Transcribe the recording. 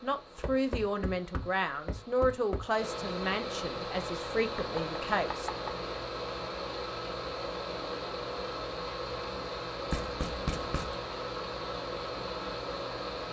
not through the ornamental grounds nor at all close to the mansion as is frequently the case.